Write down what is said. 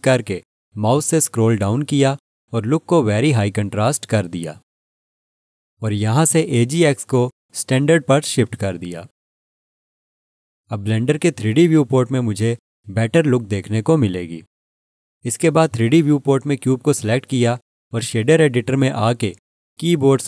करके माउस से scroll down किया और लुक को वेरी हाई कंट्रास्ट कर दिया और यहाँ से AGX को स्टैंडर्ड पर शिफ्ट कर दिया। अब ब्लेंडर के 3D व्यू पोर्ट में मुझे बेटर लुक देखने को मिलेगी। इसके बाद 3D व्यू पोर्ट में क्यूब को सिलेक्ट किया और शेडर एडिटर में आके कीबोर्ड